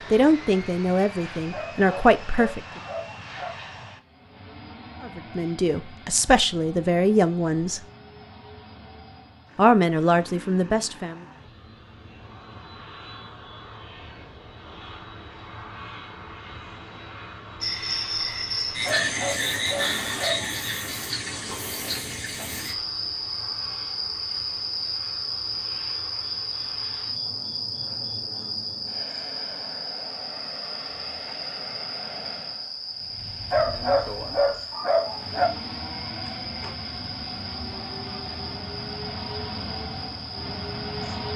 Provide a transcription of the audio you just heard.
They don't think they know everything and are quite perfect. Harvard men do, especially the very young ones. Our men are largely from the best family.